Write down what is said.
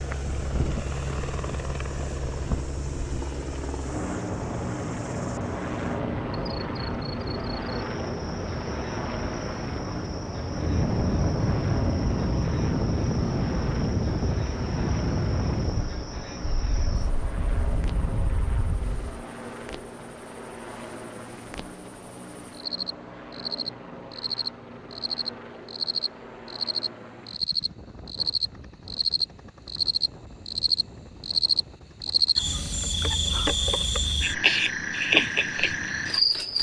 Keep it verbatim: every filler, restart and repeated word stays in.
(no speech)